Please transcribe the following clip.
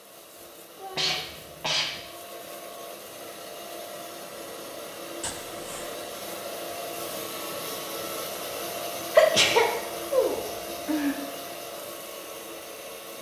(no speech)